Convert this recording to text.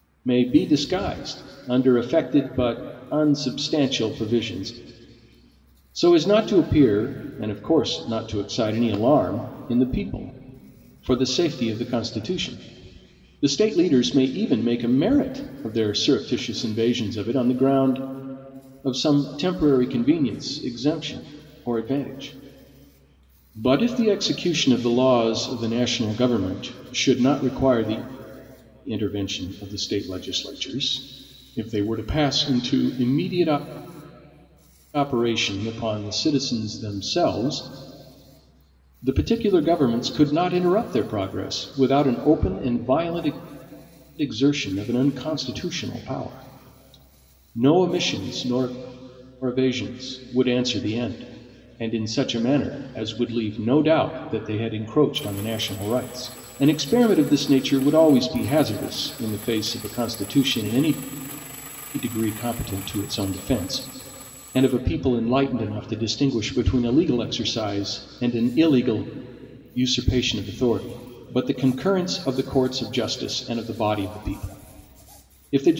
may be disguised under affected but unsubstantial provisions, so as not to appear, and of course not to excite any alarm in the people, for the safety of the Constitution. The state leaders may even make a merit of their surreptitious invasions of it on the ground of some temporary convenience, exemption, or advantage. But if the execution of the laws of the national government should not require the intervention of the state legislatures, if they were to pass into immediate operation upon the citizens themselves, the particular governments could not interrupt their progress without an open and violent exertion of an unconstitutional power. No omissions nor evasions would answer the end, and in such a manner as would leave no doubt that they had encroached on the national rights. An experiment of this nature would always be hazardous in the face of a constitution in any degree competent to its own defense, and of a people enlightened enough to distinguish between a legal exercise and an illegal usurpation of authority, but the concurrence of the courts of justice and of the body of the people. If the